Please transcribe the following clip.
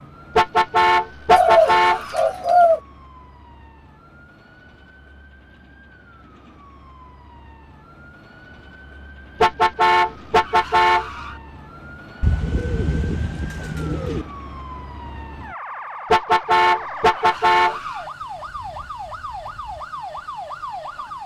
(no speech)